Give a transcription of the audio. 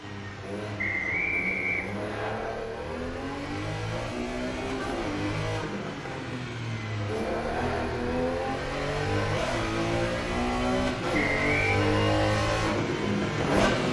(no speech)